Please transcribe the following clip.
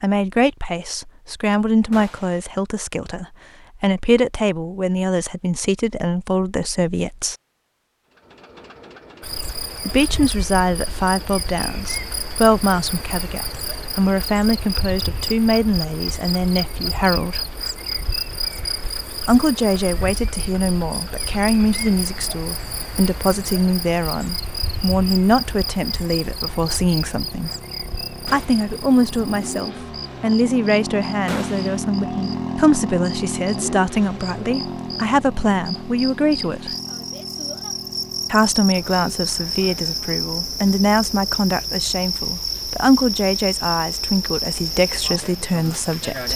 I made great pace, scrambled into my clothes helter-skelter, and appeared at table when the others had been seated and unfolded their serviettes. The Beechams resided at 5 Bob Downs, 12 miles from Caddagat, and were a family composed of 2 maiden ladies and their nephew Harold. Uncle JJ waited to hear no more, but carrying me to the music stool and depositing me thereon, warned me not to attempt to leave it before singing something. I think I could almost do it myself, and Lizzie raised her hand as though there was some whipping. "Come, Sibylla," she said, starting up brightly. "I have a plan. Will you agree to it?" Cast on me a glance of severe disapproval, and denounced my conduct as shameful, but Uncle JJ's eyes twinkled as he dexterously turned the subject.